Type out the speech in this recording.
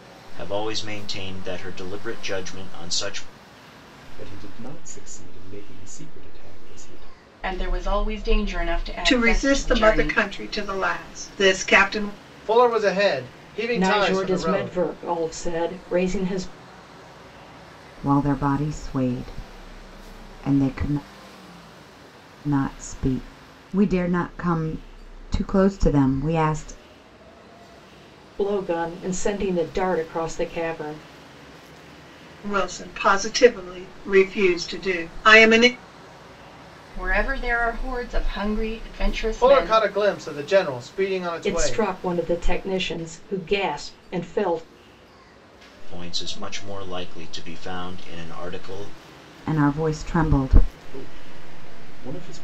have always maintained that her deliberate judgment on such... But he did not succeed in making a secret attack this year. And there was always danger enough to resist the mother country to the last. This Captain Fuller was ahead, heaving ties from the road. Medver, Olaf said, raising his... While their bodies swayed, and they could not speak. We dared not come too close to them. We asked... Blowgun and sending the dart across the cavern. Wilson positively refused to do. I am an... Wherever there are hordes of hungry, adventurous men... Fuller caught a glimpse of the general speeding on its way. It struck one of the technicians, who gasped and fell. Points is much more likely to be found in an article. And our voice trembled. One of his